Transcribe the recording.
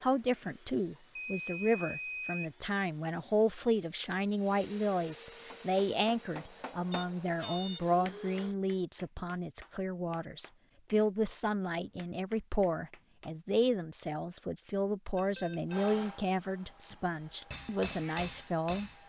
How different, too, was the river from the time when a whole fleet of shining white lilies lay anchored among their own broad green leaves upon its clear waters, filled with sunlight in every pore, as they themselves would fill the pores of a million-caverned sponge. He was a nice fellow,